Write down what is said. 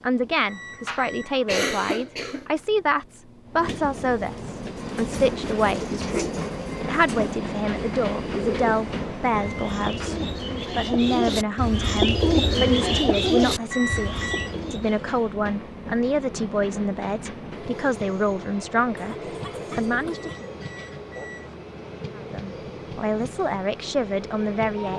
And again, the sprightly tailor replied, I see that, but I'll sew this, and stitched away his truth. It had waited for him at the door was a dull, bare little house, but had never been a home to him, but his tears would not let him see it. It had been a cold one, and the other two boys in the bed, because they were older and stronger, had managed to keep them, while little Eric shivered on the very edge.